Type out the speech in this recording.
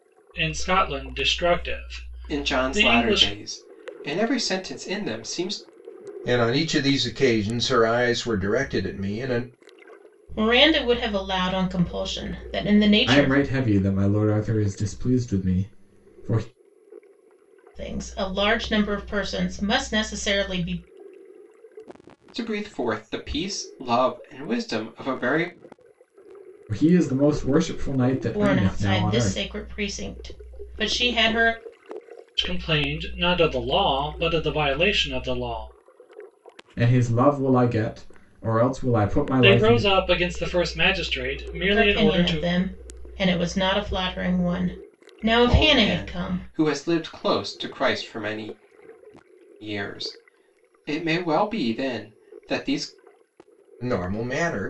in Scotland destructive. In John's latter days, and every sentence in them seems... And on each of these occasions her eyes were directed at me and Miranda would have allowed on compulsion that in the nature... I am right heavy that my Lord Arthur is displeased with me, for... things, a large number of persons must necessarily be... to breathe forth the peace, love, and wisdom of a very... He is the most worshipful knight that born outside this sacred precinct. But she had her... complained not of the law, but of the violation of the law. And his love will I get, or else will I put my life... They rose up against the first magistrate, merely in order to... them, and it was not a flattering one. Now if Hannah had come... who has lived close to Christ for many years, it may well be then that these... normal manner